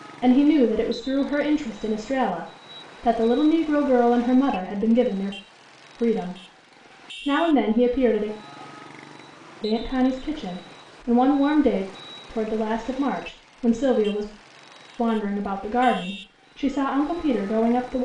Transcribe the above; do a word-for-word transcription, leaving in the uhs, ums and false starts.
and he knew that it was through her interest in Estralla that the little Negro girl and her mother had been given their freedom. Now and then he appeared at Aunt Connie's kitchen, and one warm day toward the last of March, when Sylvia was wandering about the garden, she saw Uncle Peter going up the